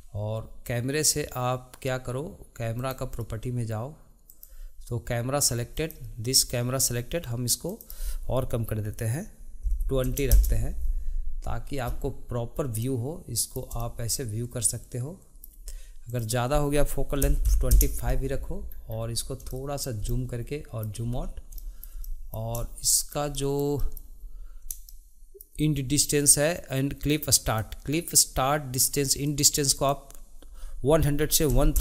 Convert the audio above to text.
और कैमरे से आप क्या करो, कैमरा का प्रॉपर्टी में जाओ, तो camera selected, this camera selected, हम इसको और कम कर देते हैं, 20 रखते हैं ताकि आपको प्रॉपर व्यू हो। इसको आप ऐसे व्यू कर सकते हो। अगर ज़्यादा हो गया फोकल लेंथ 25 ही रखो और इसको थोड़ा सा जूम करके और जूम आउट, और इसका जो इंड डिस्टेंस है and clip start distance, end distance को आप 100 से 1